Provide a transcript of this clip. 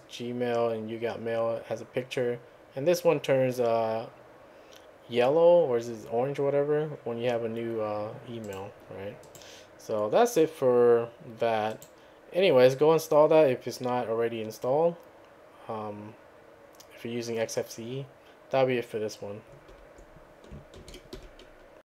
Gmail and You Got Mail. It has a picture, and this one turns yellow, or is it orange or whatever, when you have a new email, right? So that's it for that. Anyways, go install that if it's not already installed. If you're using XFCE, that'll be it for this one.